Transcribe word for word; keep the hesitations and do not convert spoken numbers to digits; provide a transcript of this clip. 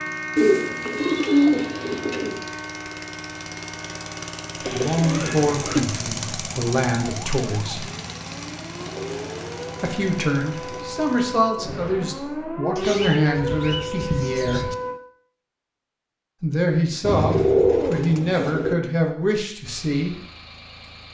Longford Creek, the land of toys. A few turned, somersaults, others walked on their hands with their feet in the air. And there he saw what he never could have wished to see,